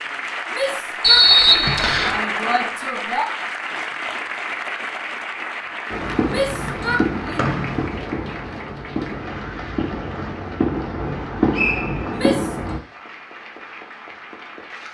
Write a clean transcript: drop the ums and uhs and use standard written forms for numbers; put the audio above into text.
(no speech)